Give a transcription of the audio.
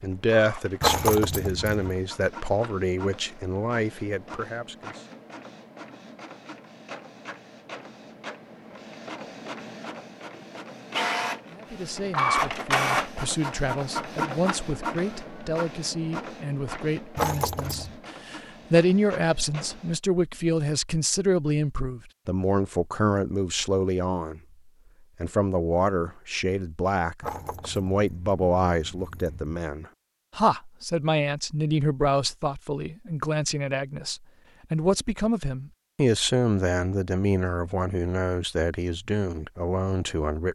and death that exposed to his enemies that poverty which in life he had perhaps concealed. Happy to say Miss Wickfield pursued Traddles, at once with great delicacy and with great earnestness, that in your absence Mr. Wickfield has considerably improved. The mournful current moved slowly on, and from the water, shaded black, some white bubble eyes looked at the men. "Ha!" said my aunt, knitting her brows thoughtfully and glancing at Agnes. "And what's become of him?" He assumed then the demeanor of one who knows that he is doomed alone to unwritten